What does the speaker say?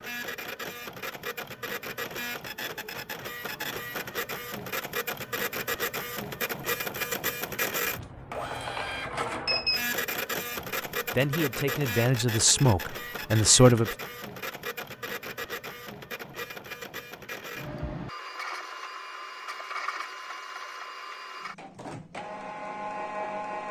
Then he had taken advantage of the smoke and the sort of a...